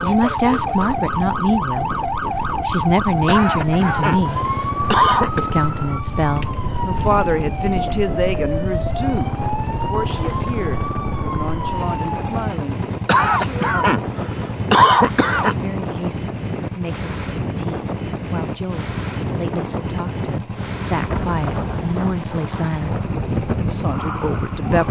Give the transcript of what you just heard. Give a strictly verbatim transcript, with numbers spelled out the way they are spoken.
You must ask Margaret, not me, Will. She's never named your name to me." His countenance fell. Her father had finished his egg and hers too, before she appeared, was nonchalant and smiling. Very hastened to make her a cup of tea, while Joel, lately so talkative, sat quiet and mournfully silent, and sauntered over to Beverly.